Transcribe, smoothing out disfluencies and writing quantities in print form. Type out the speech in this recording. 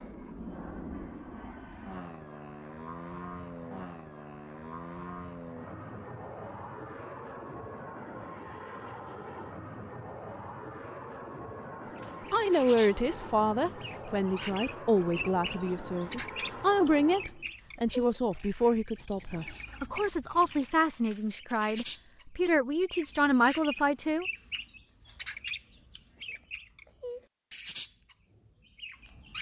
I know where it is, Father, Wendy cried, always glad to be of service. I'll bring it. And she was off before he could stop her. Of course, it's awfully fascinating, she cried. Peter, will you teach John and Michael to fly too?